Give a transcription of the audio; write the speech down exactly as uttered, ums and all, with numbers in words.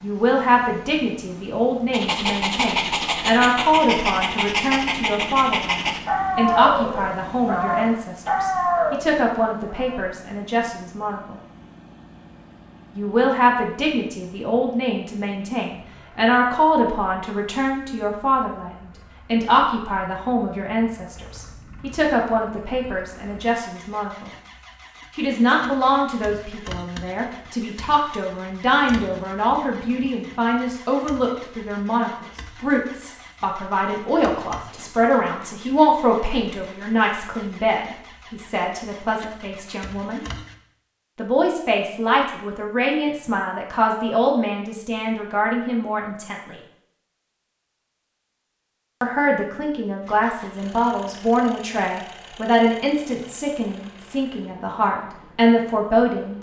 You will have the dignity of the old name to maintain, and are called upon to return to your fatherland and occupy the home of your ancestors. He took up one of the papers and adjusted his monocle. You will have the dignity of the old name to maintain, and are called upon to return to your fatherland and occupy the home of your ancestors. He took up one of the papers and adjusted his monocle. She does not belong to those people over there, to be talked over and dined over, and all her beauty and fineness overlooked through their monocles. Brutes! I'll provide an oilcloth to spread around so he won't throw paint over your nice clean bed, he said to the pleasant-faced young woman. The boy's face lighted with a radiant smile that caused the old man to stand regarding him more intently. He heard the clinking of glasses and bottles borne in the tray, without an instant's sickening sinking of the heart, and the foreboding